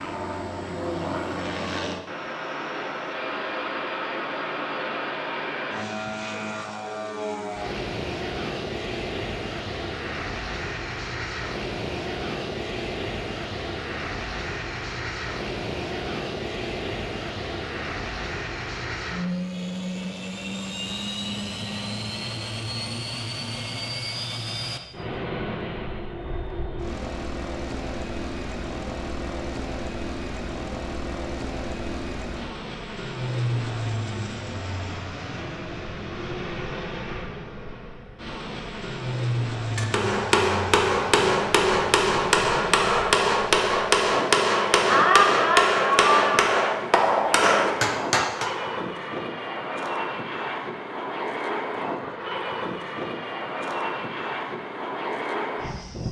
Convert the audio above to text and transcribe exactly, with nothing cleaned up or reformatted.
(no speech)